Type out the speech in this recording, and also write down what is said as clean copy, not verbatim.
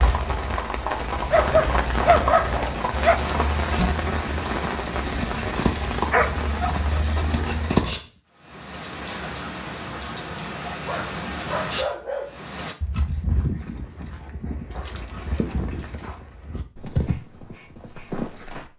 (no speech)